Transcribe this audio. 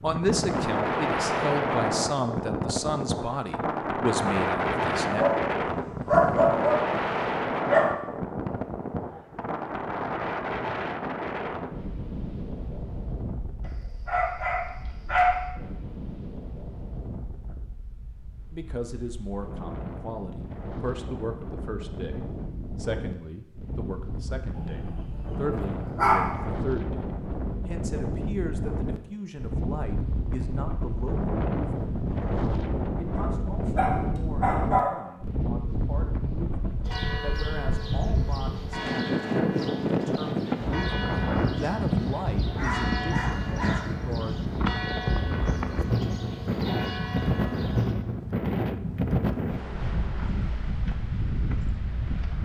On this account it is held by some that the Son's body was made out of this net. Because it is more common quality. First, the work of the first day. Secondly, the work of the second day. Thirdly, the work of the third day. Hence it appears that the diffusion of light is not the local movement. It must also be more on the part of the movement, that whereas all bodies have a determined movement, that of light is indifferent as regards